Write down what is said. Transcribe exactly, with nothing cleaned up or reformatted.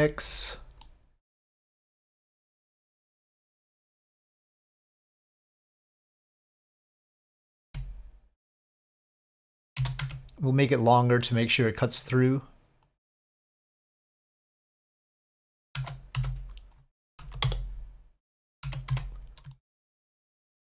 X we'll make it longer to make sure it cuts through.